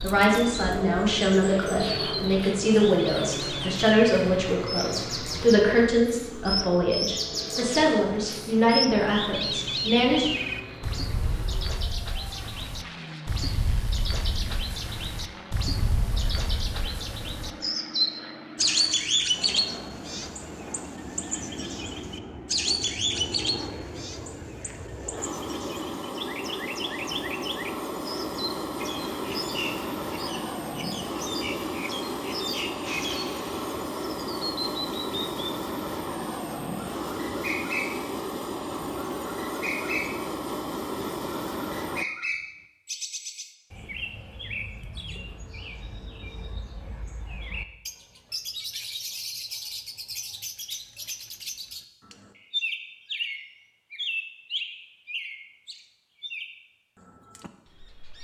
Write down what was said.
The rising sun now shone on the cliff, and they could see the windows, the shutters of which were closed, through the curtains of foliage. The settlers, uniting their efforts, managed